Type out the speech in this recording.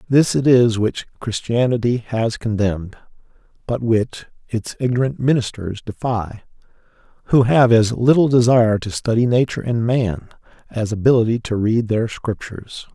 This it is which Christianity has condemned, but which its ignorant ministers defy, who have as little desire to study nature and man as ability to read their scriptures.